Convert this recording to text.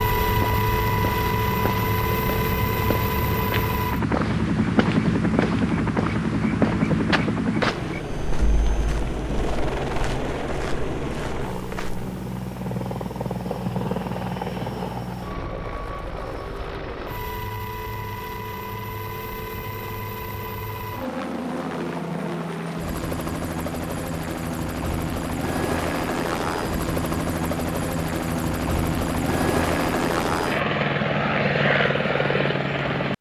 (no speech)